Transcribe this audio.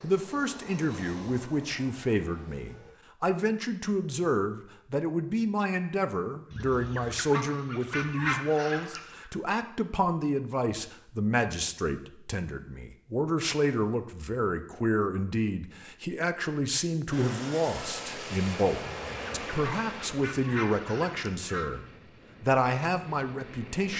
In the first interview with which you favored me, I ventured to observe that it would be my endeavor, during my sojourn within these walls, to act upon the advice the magistrate tendered me. Warder Slater looked very queer indeed. He actually seemed to have lost in bulk. Perhaps within your recollection, sir, that I have my reputation